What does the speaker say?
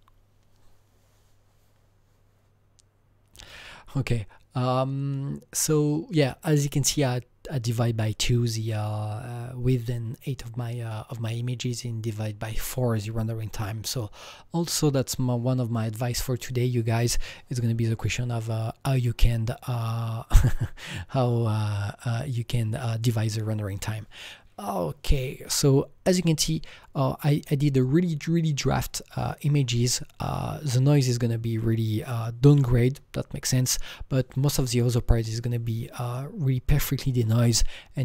Okay, so yeah, as you can see, I divide by 2 the width and height of my images, and divide by 4 the rendering time. So also that's one of my advice for today, you guys. It's going to be the question of how you can divide the rendering time. Okay, so as you can see, I did a really draft images. The noise is going to be really downgrade, that makes sense, but most of the other parts is going to be really perfectly denoised, and